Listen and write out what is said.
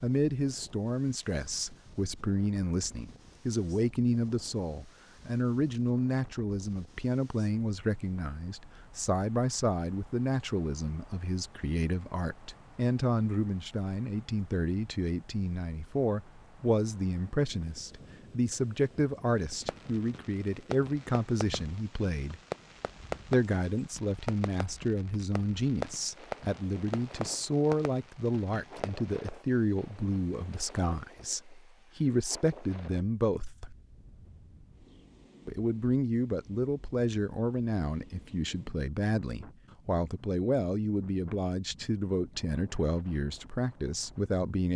Amid his storm and stress, whispering and listening, his awakening of the soul, an original naturalism of piano playing was recognized, side by side with the naturalism of his creative art. Anton Rubinstein, 1830 to 1894, was the impressionist, the subjective artist who recreated every composition he played. Their guidance left him master of his own genius, at liberty to soar like the lark into the ethereal blue of the skies. He respected them both. It would bring you but little pleasure or renown if you should play badly, while to play well you would be obliged to devote 10 or 12 years to practice without being